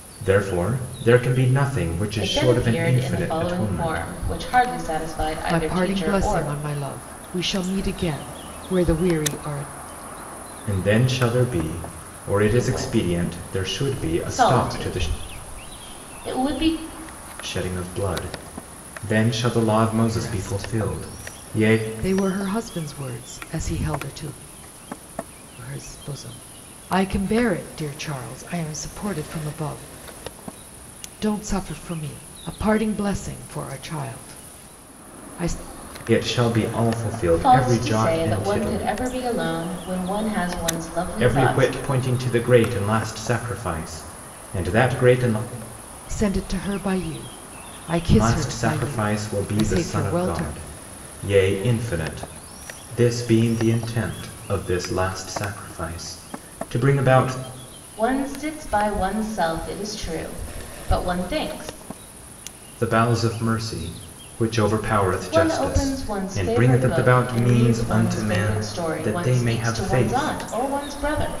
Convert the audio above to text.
Therefore, there can be nothing which is short of an infinite atonement. Form, which hardly satisfied either my parting blessing on my love. We shall meet again, where the weary are. And then shall there be, or it is expedient, there should be a stop to the it would be shedding of blood. Then shall the law of Moses be fulfilled. Yea, they were her husband's words, as he held her to his bosom. I can bear it, dear Charles. I am supported from above. Don't suffer for me. A parting blessing for our child. It shall be all fulfilled, every jot and tittle. One could ever be alone when one has one's lovely every whit pointing to the great and last sacrifice, and that great and send it to her by you. I kiss her. Last sacrifice will be the Son of God, yea, infinite. This being the intent of this last sacrifice, to bring about. One sits by oneself, it is true, but one thinks. The bowels of mercy, which overpowereth justice, and bringeth about means unto men, that they may have faith. Or one's brother.